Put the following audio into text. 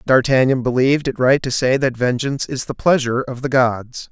D'Artagnan believed it right to say that vengeance is the pleasure of the gods.